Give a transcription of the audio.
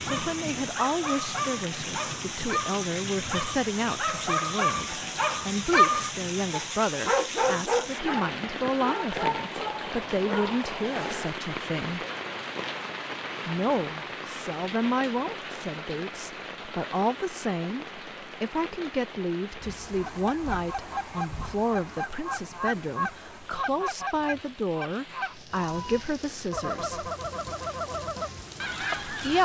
So when they had all wished their wishes, the two elder were for setting out to see the world, and Boots, their youngest brother, asked if he mightn't go along with them, but they wouldn't hear of such a thing. "No, sell them I won't", said Boots; "but all the same, if I can get leave to sleep one night on the floor of the Princess' bedroom, close by the door, I'll give her the scissors."